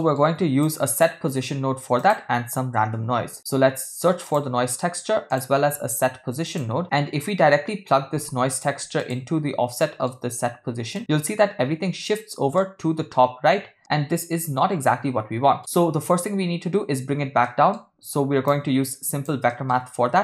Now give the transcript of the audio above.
We're going to use a set position node for that and some random noise. So let's search for the noise texture as well as a set position node. And if we directly plug this noise texture into the offset of the set position, you'll see that everything shifts over to the top right. And this is not exactly what we want. So the first thing we need to do is bring it back down. So we're going to use simple vector math for that.